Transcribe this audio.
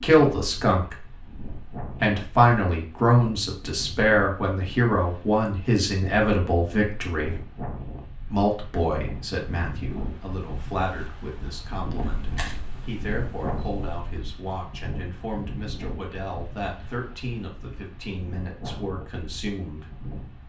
kill the skunk, and finally groans of despair when the hero won his inevitable victory. "Maltboy," said Matthew, a little flattered with this compliment. He therefore pulled out his watch and informed Mr. Waddell that 13 of the 15 minutes were consumed.